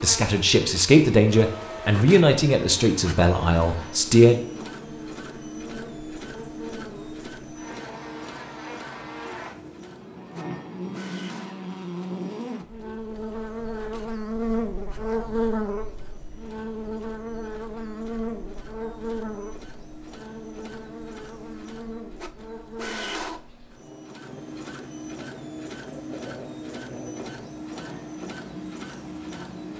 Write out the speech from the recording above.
The scattered ships escape the danger and, reuniting at the Straits of Belle Isle, steer